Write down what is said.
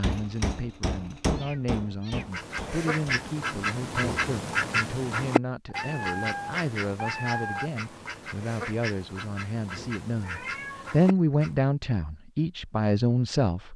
diamonds in the paper and put our names on it and put it in the keep of the hotel clerk and told him not to ever let either of us have it again without the others was on hand to see it done. Then we went downtown, each by his own self,